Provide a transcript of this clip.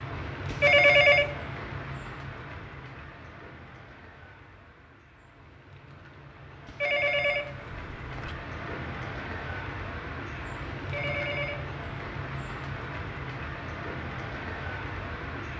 (no speech)